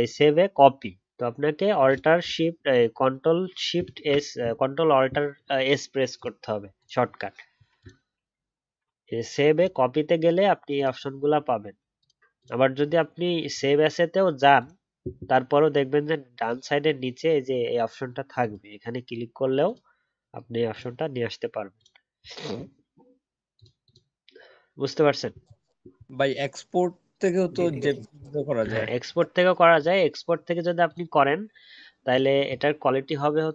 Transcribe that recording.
Save এ copy, তো আপনাকে control alter S press করতে হবে শর্টকাট। সেভ এ কপিতে গেলে আপনি এই অপশনগুলো পাবেন। আবার যদি আপনি সেভ অ্যাসেতেও যান তারপরও দেখবেন যে ডান সাইডের নিচে এই যে এই অপশনটা থাকবে, এখানে ক্লিক করলেও আপনি এই অপশনটা নিয়ে আসতে পারবেন। বুঝতে পারছেন ভাই? এক্সপোর্ট থেকেও তো করা যায়, এক্সপোর্ট থেকেও করা যায়। এক্সপোর্ট থেকে যদি আপনি করেন তাহলে এটার কোয়ালিটি হবে